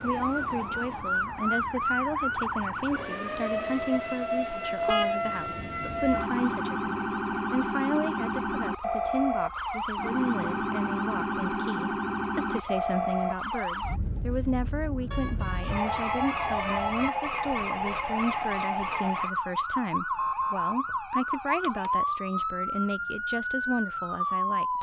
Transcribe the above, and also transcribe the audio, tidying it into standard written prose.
We all agreed joyfully, and as the title had taken our fancy, we started hunting for a blue pitcher all over the house, but couldn't find such a thing, and finally had to put up with a tin box with a wooden lid and a lock and key. Just to say something about birds, there was never a week went by in which I didn't tell them a wonderful story of a strange bird I had seen for the first time. Well, I could write about that strange bird and make it just as wonderful as I liked.